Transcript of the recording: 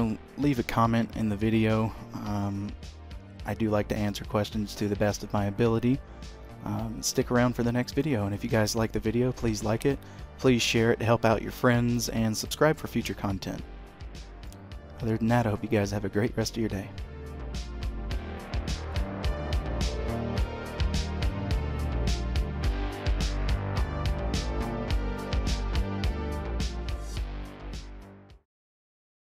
Leave a comment in the video. I do like to answer questions to the best of my ability. Stick around for the next video, and if you guys like the video, please like it, please share it to help out your friends, and subscribe for future content. Other than that, I hope you guys have a great rest of your day.